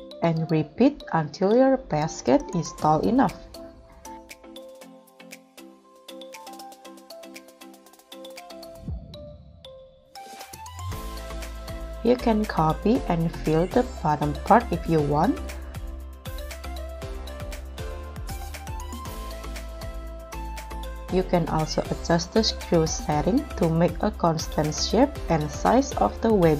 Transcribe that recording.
and repeat until your basket is tall enough. You can copy and fill the bottom part if you want. You can also adjust the screw setting to make a constant shape and size of the webbing.